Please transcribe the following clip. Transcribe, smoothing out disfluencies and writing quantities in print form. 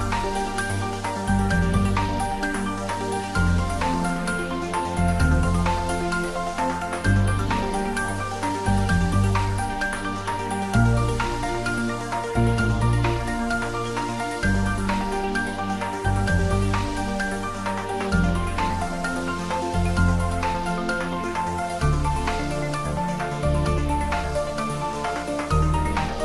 (no speech)